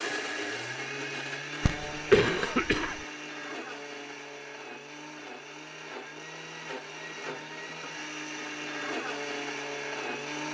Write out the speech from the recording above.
(no speech)